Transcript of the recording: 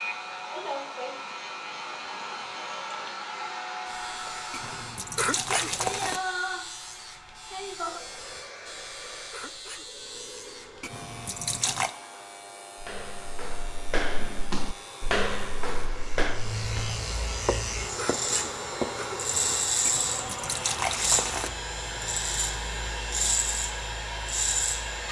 (no speech)